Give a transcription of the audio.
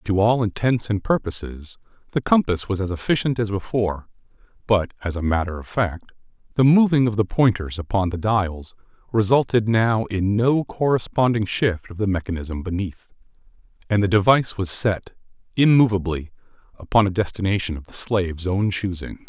To all intents and purposes, the compass was as efficient as before, but, as a matter of fact, the moving of the pointers upon the dials resulted now in no corresponding shift of the mechanism beneath, and the device was set, immovably, upon a destination of the slave's own choosing.